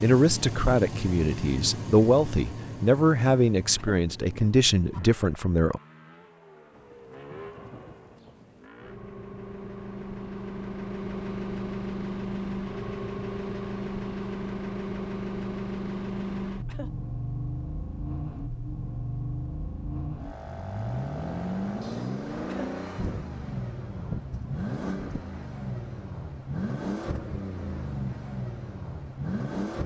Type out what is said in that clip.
In aristocratic communities, the wealthy, never having experienced a condition different from their own,